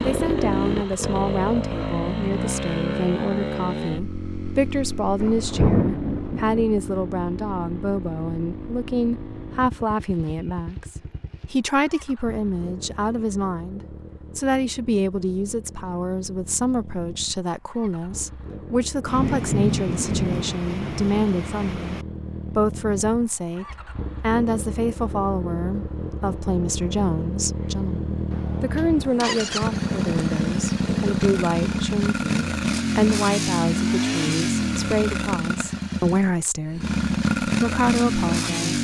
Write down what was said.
They sat down at a small round table near the stove and ordered coffee. Victor sprawled in his chair, patting his little brown dog, Bobo, and looking half-laughingly at Max. He tried to keep her image out of his mind, so that he should be able to use its powers with some approach to that coolness, which the complex nature of the situation demanded from him, both for his own sake and as the faithful follower of plain Mr. Jones, gentleman. The curtains were not yet drawn before the windows, and the blue light shone through, and the white boughs of the trees sprayed across. Where I stared. Ricardo apologized.